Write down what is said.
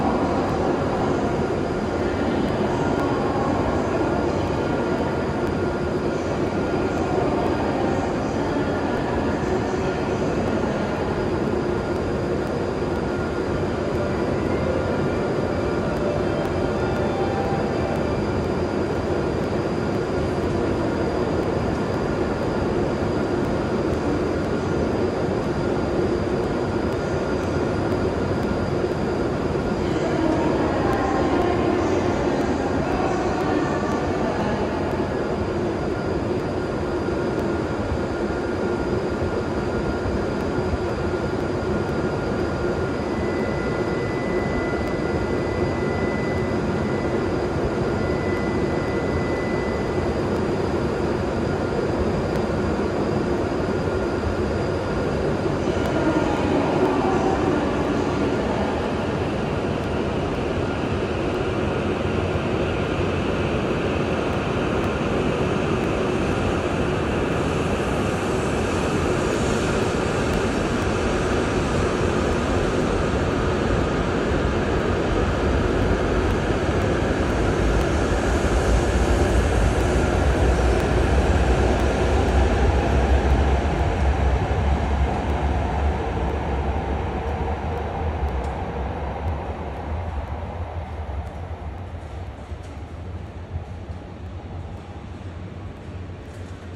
(no speech)